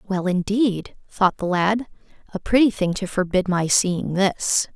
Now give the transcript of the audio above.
"Well, indeed," thought the lad, "a pretty thing to forbid my seeing this."